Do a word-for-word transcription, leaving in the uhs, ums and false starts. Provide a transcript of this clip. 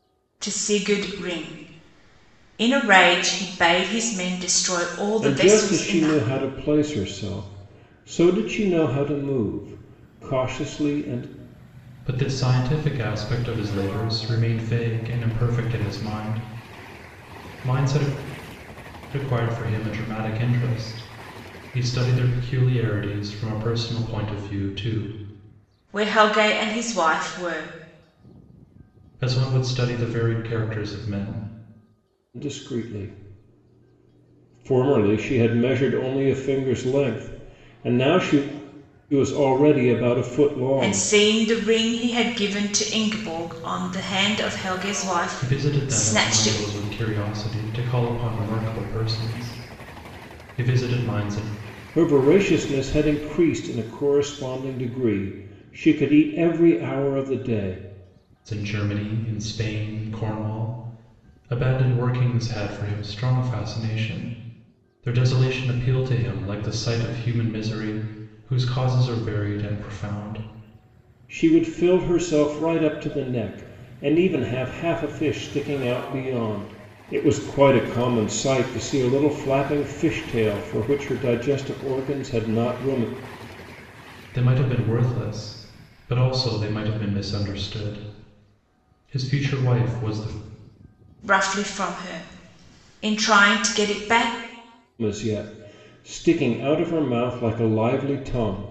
to Sigurd Ring. In a rage he bade his men destroy all the and vessels just as she in knew the... how to place herself, so did she know how to move, cautiously and... But this scientific aspect of his labors remained vague and imperfect in his mind. Minds had acquired for him a dramatic interest. He studied their peculiarities from a personal point of view, too. Where Helge and his wife were. As one would study the varied characters of men. Discreetly. Formerly she had measured only a finger's length, and now she was already about a foot long. And seeing the ring he had given to Ingeborg on the hand of Helge's wife, he visited them snatched it with curiosity to call upon remarkable persons. He visited Mainzen. Her voraciousness had increased in a corresponding degree. She could eat every hour of the day. In Germany, in Spain, Cornwall, abandoned workings had for him strong fascination. Their desolation appealed to him like the sight of human misery, whose causes are varied and profound. She would fill herself right up to the neck, and even have half a fish sticking out beyond. It was quite a common sight to see a little flapping fishtail for which her digestive organs had not room. They might have been worthless, but also they might have been misunderstood. His future wife was the... roughly from her, in trying to get it back... as yet, sticking out of her mouth like a lively tongue.